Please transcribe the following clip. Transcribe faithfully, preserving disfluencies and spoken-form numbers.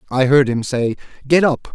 I heard him say, "Get up!"